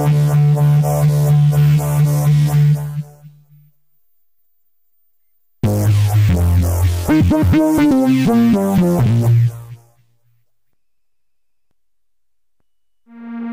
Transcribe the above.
(no speech)